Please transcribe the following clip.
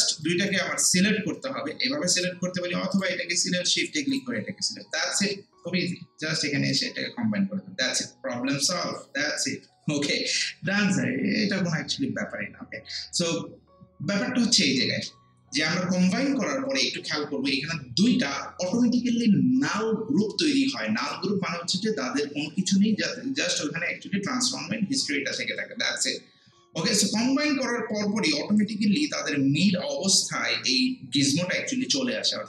দুইটাকে আমার সিলেক্ট করতে হবে, এভাবে সিলেক্ট করতে পারি, অথবা এটাকে সিলেক্ট শিফটে ক্লিক করে এটাকে সিলেক্ট। দ্যাটস ইট, খুব ইজি। জাস্ট এখানে এসে এটাকে কম্বাইন করে দেব। That's it, problem solve. That's it, okay done sir. এটা কোনো অ্যাকচুয়ালি ব্যাপারই না। ওকে, সো ব্যাপারটা হচ্ছে এই জায়গায় যে আমরা কম্বাইন করার পরে একটু খেয়াল করবো এখানে দুইটা অটোমেটিক্যালি নাল গ্রুপ তৈরি হয়। নাল গ্রুপ মানে হচ্ছে যে তাদের কোনো কিছু নেই, জাস্ট ওখানে অ্যাকচুয়ালি ট্রান্সফরমেন্ট হিস্ট্রিটা থেকে থাকে। That's it. Okay, so combine করার পরপরই অটোমেটিক্যালি তাদের মিড অবস্থায় এই গিজমোটা অ্যাকচুয়ালি চলে আসে।